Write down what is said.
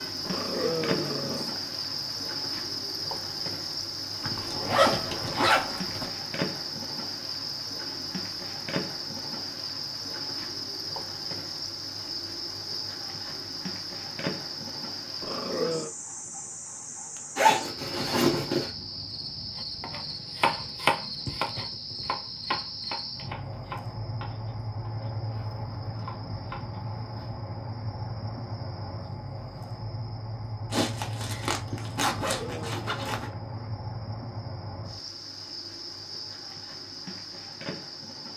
(no speech)